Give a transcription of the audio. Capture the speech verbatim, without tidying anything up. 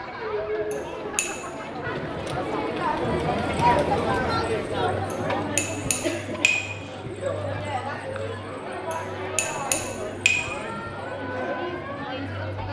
(no speech)